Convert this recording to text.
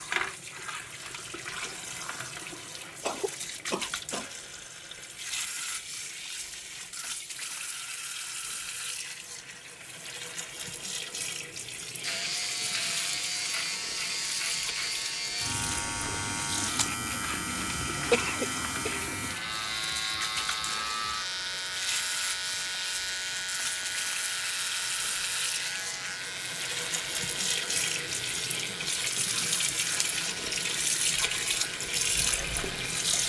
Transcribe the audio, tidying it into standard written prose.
(no speech)